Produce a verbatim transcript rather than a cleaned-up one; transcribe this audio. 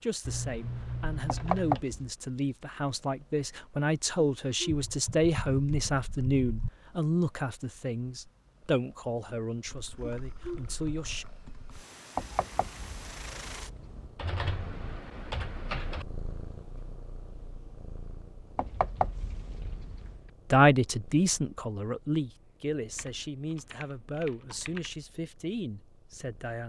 just the same, Anne has no business to leave the house like this when I told her she was to stay home this afternoon and look after things. Don't call her untrustworthy until you're sh- Dyed it a decent colour at least. Gillis says she means to have a beau as soon as she's fifteen, said Diane.